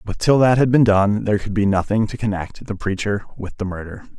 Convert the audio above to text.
But till that had been done, there could be nothing to connect the preacher with the murder.